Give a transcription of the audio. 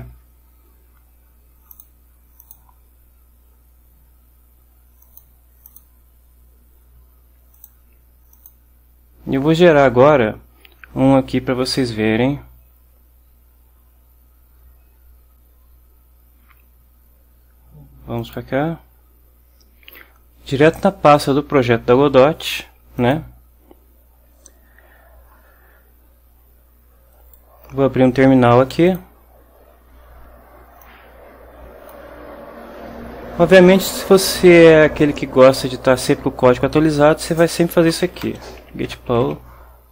Eu vou gerar agora um aqui para vocês verem. Vamos para cá. Direto na pasta do projeto da Godot, né? Vou abrir um terminal aqui. Obviamente, se você é aquele que gosta de estar sempre com o código atualizado, você vai sempre fazer isso aqui. Git pull